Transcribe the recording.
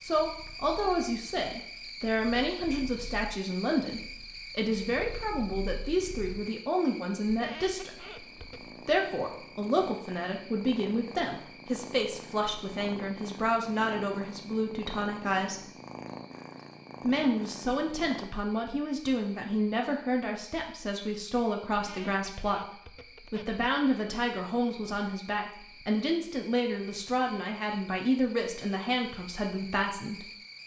So, although, as you say, there are many hundreds of statues in London, it is very probable that these three were the only ones in that district. Therefore, a local fanatic would begin with them." His face flushed with anger and his brows knotted over his blue Teutonic eyes. "The man was so intent upon what he was doing that he never heard our steps as we stole across the grass plot. With the bound of a tiger Holmes was on his back, and an instant later Lestrade and I had him by either wrist and the handcuffs had been fastened.